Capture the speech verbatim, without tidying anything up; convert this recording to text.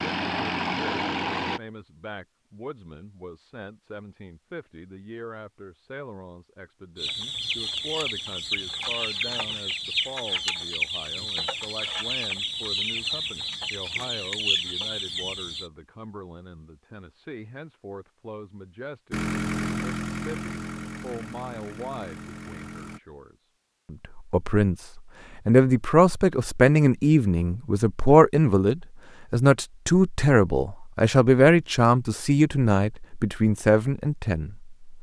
The famous backwoodsman was sent seventeen fifty, the year after Céloron's expedition, to explore the country as far down as the falls of the Ohio and select lands for the new company. The Ohio, with the united waters of the Cumberland and the Tennessee, henceforth flows majestically the Mississippi, full mile wide between her shores. Or prince, and if the prospect of spending an evening with a poor invalid is not too terrible, I shall be very charmed to see you tonight between seven and ten.